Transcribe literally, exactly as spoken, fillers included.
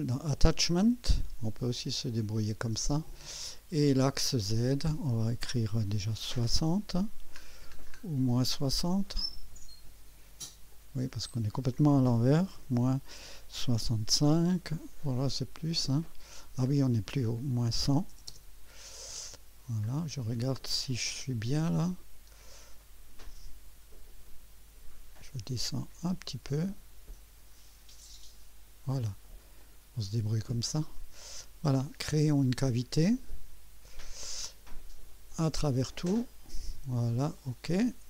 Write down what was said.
Dans Attachment, on peut aussi se débrouiller comme ça. Et l'axe Z, on va écrire déjà soixante ou moins soixante. Oui, parce qu'on est complètement à l'envers. Moins soixante-cinq. Voilà, c'est plus. Hein. Ah oui, on est plus haut. Moins cent. Voilà, je regarde si je suis bien là. Je descends un petit peu. Voilà. On se débrouille comme ça. Voilà, créons une cavité à travers tout. Voilà, ok.